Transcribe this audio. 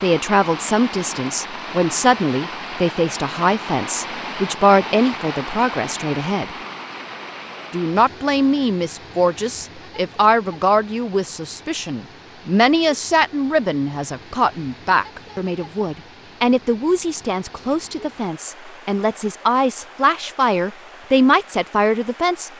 They had traveled some distance when suddenly they faced a high fence, which barred any further progress straight ahead. "Do not blame me, Miss Gorgeous, if I regard you with suspicion. Many a satin ribbon has a cotton back," made of wood, and if the Woozy stands close to the fence and lets his eyes flash fire, they might set fire to the fence